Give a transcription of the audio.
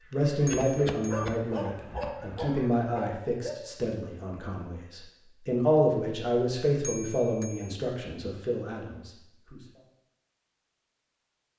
Resting lightly on my right leg, and keeping my eye fixed steadily on Conway's, in all of which I was faithfully following the instructions of Phil Adams.